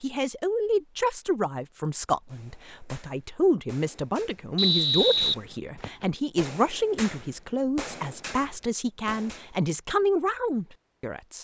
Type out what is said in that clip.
He has only just arrived from Scotland, but I told him Mr. Bundercombe and his daughter were here, and he is rushing into his clothes as fast as he can and is coming round.